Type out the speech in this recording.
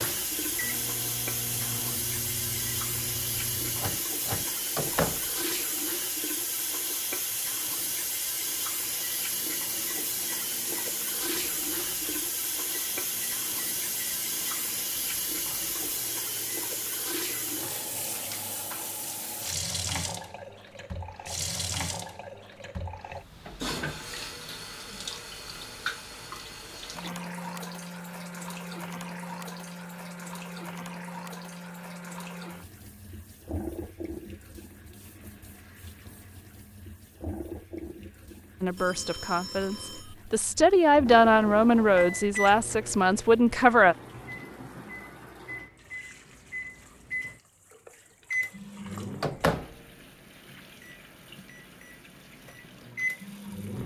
In a burst of confidence. The study I've done on Roman roads these last 6 months wouldn't cover it.